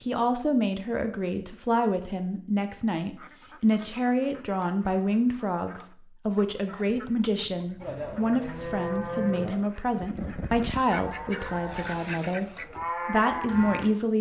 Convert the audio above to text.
He also made her agree to fly with him next night in a chariot drawn by winged frogs, of which a great magician, one of his friends, had made him a present. "My child," replied the godmother, "that is more easily